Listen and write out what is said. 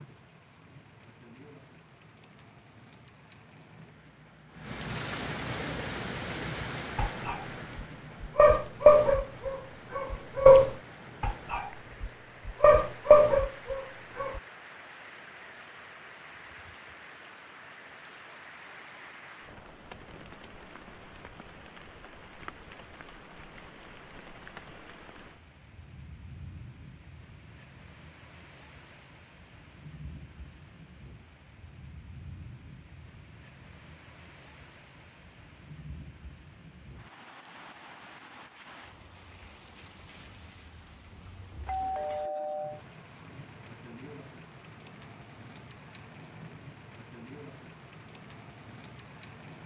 Entendido.